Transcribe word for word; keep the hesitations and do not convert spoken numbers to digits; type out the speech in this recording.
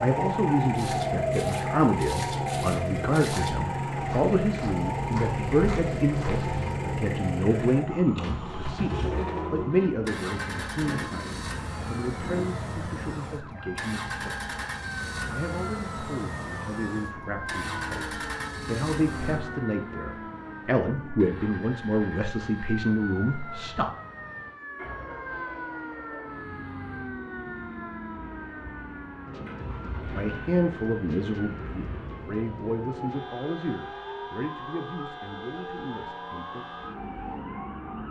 I have also reason to suspect that Mister Armadale, on regard for him, followed his lead and that the verdict at the inquest, attaching no blame to anyone, proceeded, like many other verdicts in the same time, and the attorney's superficial investigation is first. I have already told you how they were trapped in this place, and how they passed the night there. Ellen, who had been once more restlessly pacing the room, stopped. My handful of miserable people, the brave boy listens with all his ears, ready to be abused and willing to enlist in